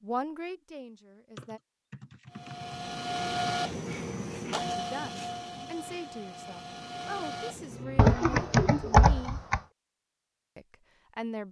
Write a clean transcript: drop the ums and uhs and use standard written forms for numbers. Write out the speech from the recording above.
One great danger is that and say to yourself, oh, this is really important to me. And they're